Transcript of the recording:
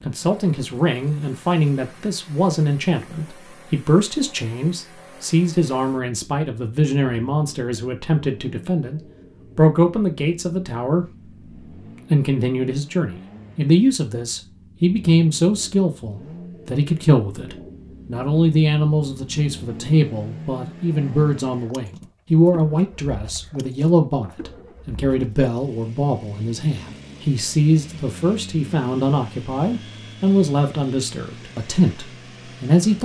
Consulting his ring and finding that this was an enchantment, he burst his chains, seized his armor in spite of the visionary monsters who attempted to defend it, broke open the gates of the tower, and continued his journey. In the use of this, he became so skillful that he could kill with it, not only the animals of the chase for the table, but even birds on the wing. He wore a white dress with a yellow bonnet and carried a bell or bauble in his hand. He seized the first he found unoccupied and was left undisturbed, a tent, and as he